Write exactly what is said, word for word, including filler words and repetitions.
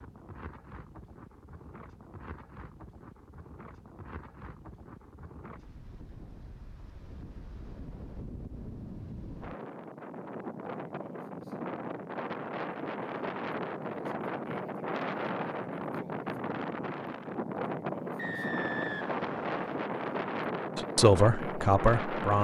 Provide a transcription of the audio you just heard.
Silver, copper, bronze.